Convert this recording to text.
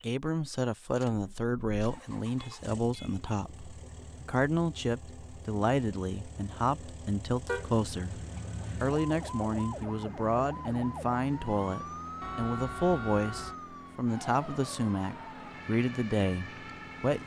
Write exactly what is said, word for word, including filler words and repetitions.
Abram set a foot on the third rail and leaned his elbows on the top. The Cardinal chipped delightedly and hopped and tilted closer. Early next morning he was abroad and in fine toilet, and with a full voice from the top of the sumac greeted the day. Wet